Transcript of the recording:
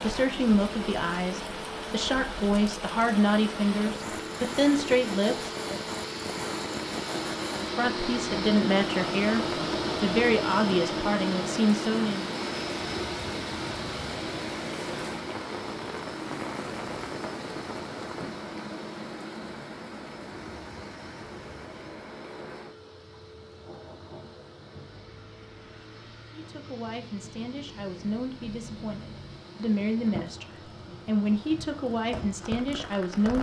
The searching look of the eyes, the sharp voice, the hard knotty fingers, the thin straight lips, the front piece that didn't match her hair, the very obvious parting that seemed so near. He took a wife in Standish, I was known to be disappointed to marry the minister. And when he took a wife in Standish, I was known